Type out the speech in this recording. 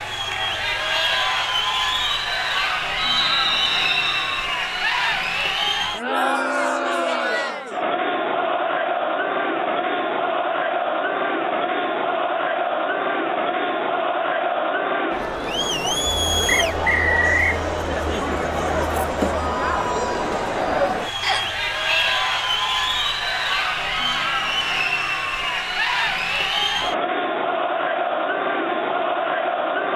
(no speech)